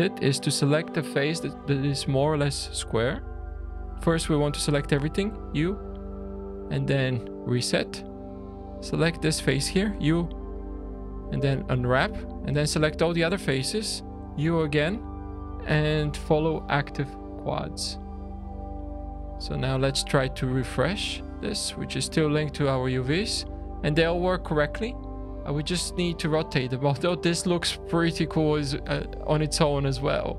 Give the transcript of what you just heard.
is to select a face that is more or less square. First, we want to select everything, U, and then reset. Select this face here, U, and then unwrap, and then select all the other faces, U again, and follow active quads. So now let's try to refresh this, which is still linked to our UVs, and they all work correctly. We just need to rotate them, although this looks pretty cool on its own as well.